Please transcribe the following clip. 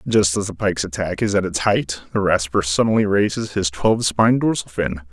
Just as the pike's attack is at its height, the Rasper suddenly raises his 12-spined dorsal fin.